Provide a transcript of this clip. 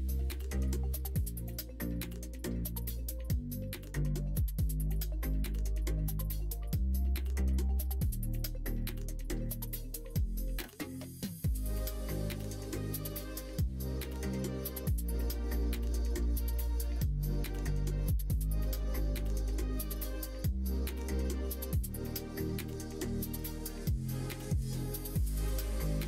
(no speech)